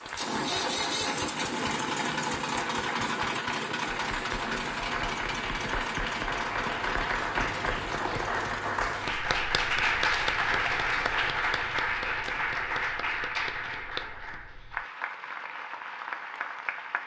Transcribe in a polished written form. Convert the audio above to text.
(no speech)